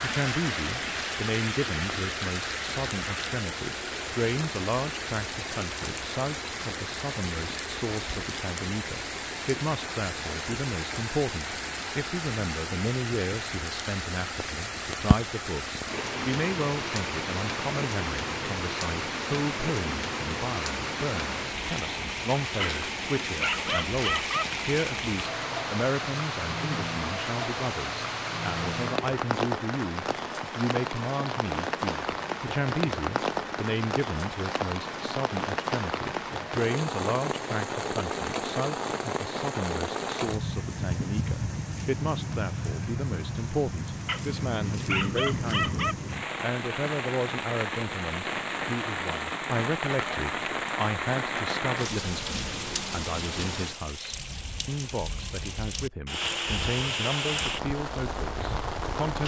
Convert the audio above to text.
The Chambezi, the name given to its most southern extremity, drains a large tract of country south of the southernmost source of the Tanganyika. It must therefore be the most important. If we remember the many years he has spent in Africa described the books, we may well think it an uncommon memory to recite whole poems from Byron, Burns, Tennyson, Longfellow, Whittier, and Lowell. Here at least Americans and Englishmen shall be brothers, and whatever I can do for you, you may command me to do. The Chambezi, the name given to its most southern extremity, drains a large tract of country south of the southernmost source of the Tanganyika. It must therefore be the most important. This man has been very kind to me, and if ever there was an Arab gentleman, he is one. I recollected I had discovered Livingstone, and I was in his house. The box that he has with him contains numbers of field notebooks, the contents